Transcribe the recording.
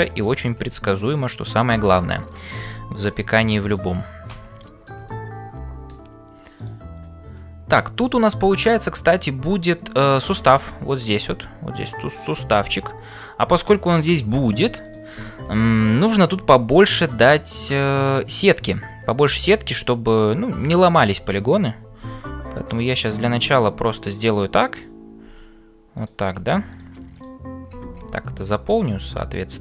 и очень предсказуемо, что самое главное в запекании в любом. Так, тут у нас получается, кстати, будет сустав. Вот здесь вот тут суставчик. А поскольку он здесь будет, нужно тут побольше дать сетки. Побольше сетки, чтобы не ломались полигоны. Поэтому я сейчас для начала просто сделаю так. Вот так, да? Так, это заполню, соответственно.